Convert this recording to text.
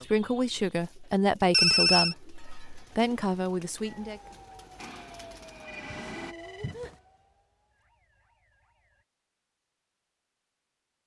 Sprinkle with sugar and let bake until done. Then cover with a sweetened egg.